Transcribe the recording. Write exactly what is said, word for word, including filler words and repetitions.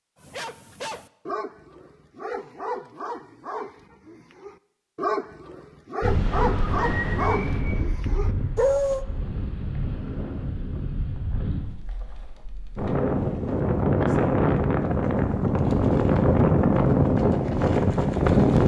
(no speech)